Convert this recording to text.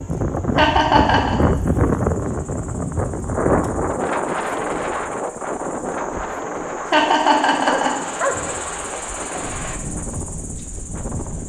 (no speech)